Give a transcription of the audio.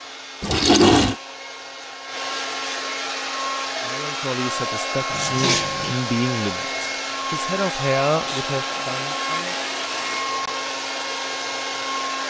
Melancholy satisfaction in being lived. His head of hair would have done